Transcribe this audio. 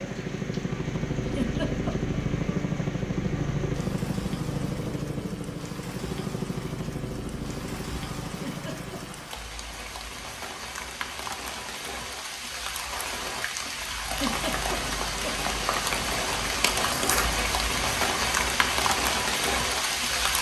(no speech)